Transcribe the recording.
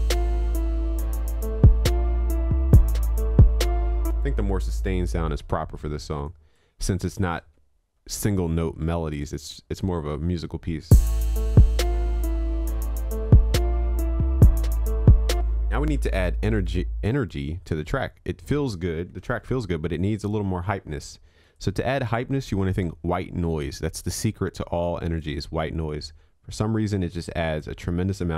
I think the more sustained sound is proper for this song, since it's not single note melodies, it's more of a musical piece. Now we need to add energy to the track. It feels good, the track feels good, but it needs a little more hypeness. So to add hypeness, you want to think white noise. That's the secret to all energy, is white noise. For some reason, it just adds a tremendous amount